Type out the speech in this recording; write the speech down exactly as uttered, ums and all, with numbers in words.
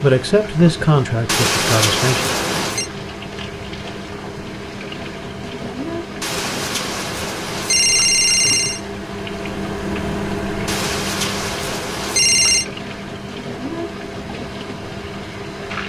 but accept this contract with the Scottish nation.